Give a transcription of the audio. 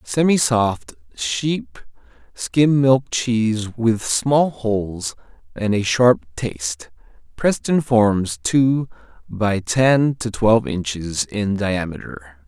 Semi-soft sheep skim milk cheese with small holes and a sharp taste. Pressed in forms 2 by 10 to 12 inches in diameter.